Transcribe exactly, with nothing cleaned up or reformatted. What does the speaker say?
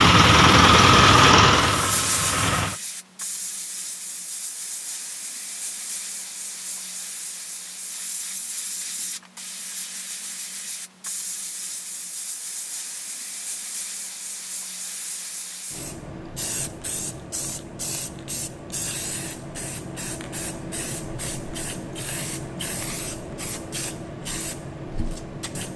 (no speech)